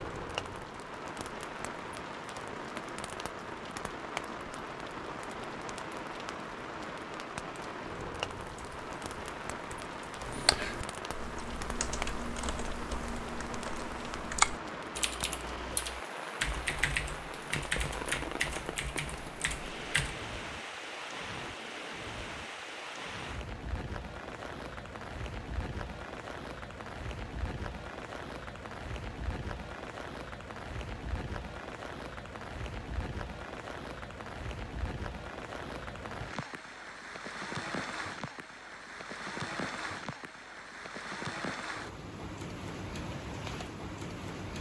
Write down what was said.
(no speech)